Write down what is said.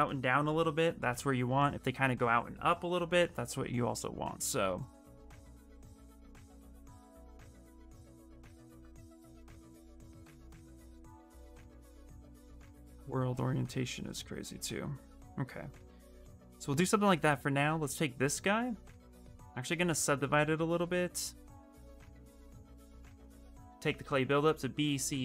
out and down a little bit, that's where you want. If they kind of go out and up a little bit, that's what you also want. So world orientation is crazy too. Okay, so we'll do something like that for now. Let's take this guy. I'm actually going to subdivide it a little bit. Take the clay buildup to B, C,